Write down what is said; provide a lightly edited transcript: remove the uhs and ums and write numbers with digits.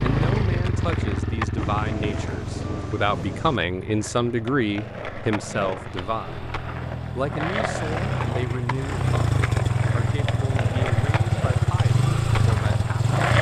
and no man touches these divine natures without becoming, in some degree, himself divine. Like a new soul, they renew thought, are capable of being raised by piety or by passion.